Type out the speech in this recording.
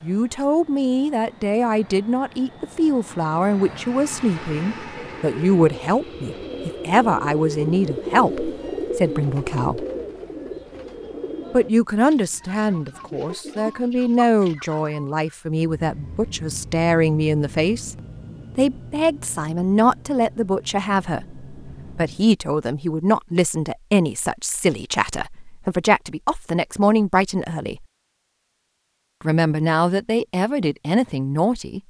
You told me that day I did not eat the field flower in which you were sleeping, that you would help me if ever I was in need of help, said Brindle Cow. But you can understand, of course, there can be no joy in life for me with that butcher staring me in the face. They begged Simon not to let the butcher have her, but he told them he would not listen to any such silly chatter, and for Jack to be off the next morning bright and early. Remember now that they ever did anything naughty,